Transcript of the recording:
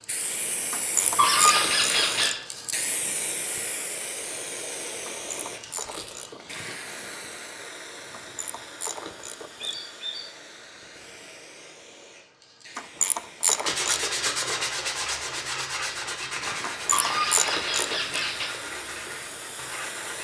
(no speech)